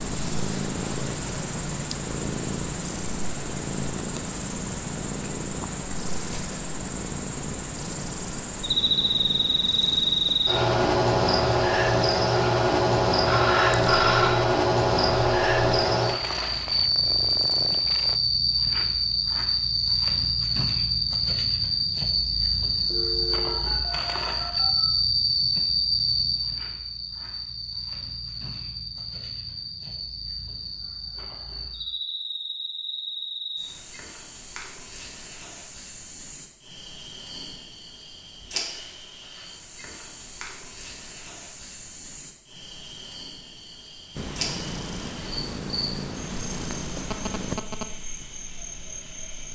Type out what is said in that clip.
(no speech)